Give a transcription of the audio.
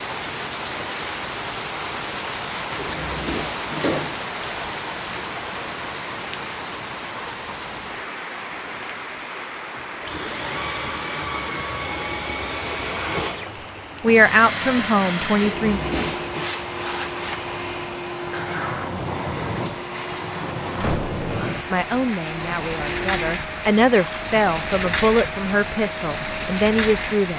We are out from home 23. My own name, now we are together. Another fell from a bullet from her pistol, and then he was through them.